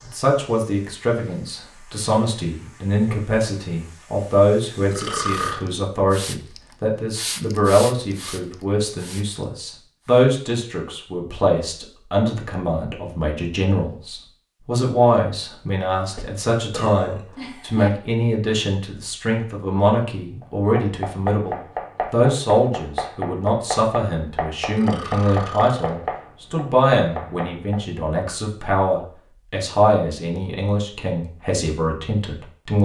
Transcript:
Such was the extravagance, dishonesty, and incapacity of those who had succeeded to his authority, that this liberality proved worse than useless. Those districts were placed under the command of major generals. Was it wise, men asked, at such a time, to make any addition to the strength of a monarchy already too formidable? Those soldiers who would not suffer him to assume the kingly title stood by him when he ventured on acts of power as high as any English king has ever attempted.